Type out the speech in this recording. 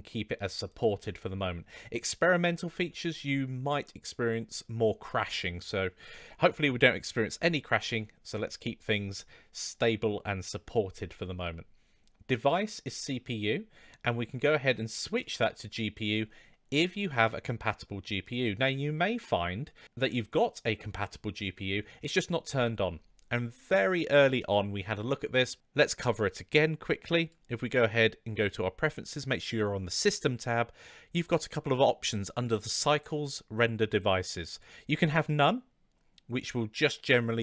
keep it as supported for the moment. Experimental features, you might experience more crashing, so hopefully we don't experience any crashing, so let's keep things stable and supported for the moment. Device is CPU, and we can go ahead and switch that to GPU if you have a compatible GPU. Now you may find that you've got a compatible GPU, it's just not turned on. And very early on we had a look at this. Let's cover it again quickly. If we go ahead and go to our preferences, make sure you're on the system tab, you've got a couple of options under the cycles render devices. You can have none, which will just generally